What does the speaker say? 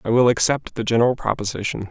I will accept the general proposition.